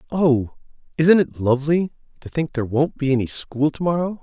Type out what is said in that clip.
Oh, isn't it lovely to think there won't be any school tomorrow?